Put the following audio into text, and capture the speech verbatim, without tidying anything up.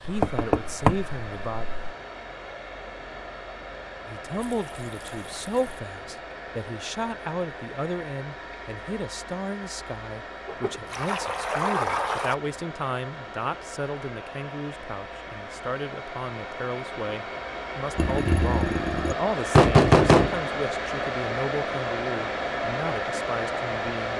He thought it would save him, but he tumbled through the tube so fast that he shot out at the other end and hit a star in the sky, which at once exploded. Without wasting time, Dot settled in the kangaroo's pouch and started upon the perilous way. It must all be wrong, but all the same, she sometimes wished she could be a noble kangaroo and not a despised human being.